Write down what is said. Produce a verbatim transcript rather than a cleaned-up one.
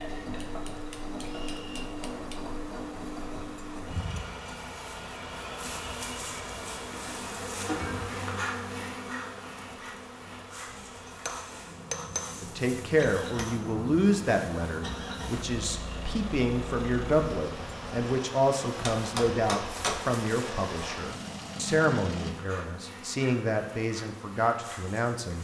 Take care, or you will lose that letter, which is peeping from your doublet, and which also comes, no doubt, from your publisher. Ceremony, Aramis, seeing that Bazin forgot to announce him,